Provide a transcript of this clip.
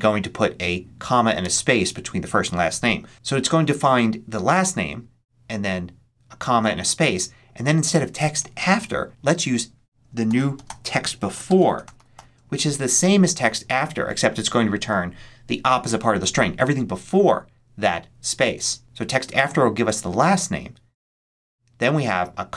going to put a comma and a space between the first and last name. So it's going to find the last name and then a comma and a space, and then instead of text after, let's use the new text before, which is the same as text after, except it's going to return the opposite part of the string. Everything before that space. So text after will give us the last name. Then we have a